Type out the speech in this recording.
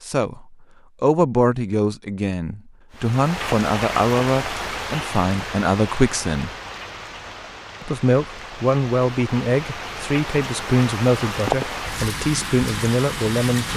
So, overboard he goes again, to hunt for another Ararat and find another quicksand. A cup of milk, 1 well-beaten egg, 3 tablespoons of melted butter, and a teaspoon of vanilla or lemon